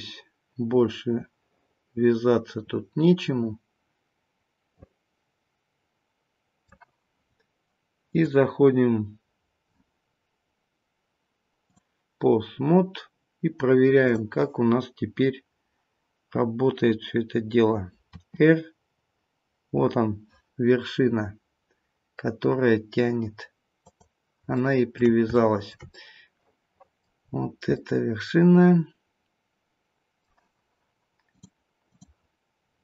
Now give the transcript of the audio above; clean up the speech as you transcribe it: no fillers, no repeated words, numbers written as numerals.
больше вязаться тут нечему. И заходим по SMOD и проверяем, как у нас теперь работает все это дело. R, вот он, вершина, которая тянет. Она и привязалась. Вот эта вершина.